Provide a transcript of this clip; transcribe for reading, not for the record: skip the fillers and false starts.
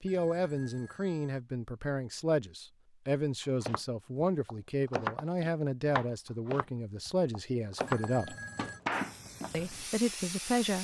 P.O. Evans and Crean have been preparing sledges. Evans shows himself wonderfully capable, and I haven't a doubt as to the working of the sledges he has fitted up. But it was a pleasure.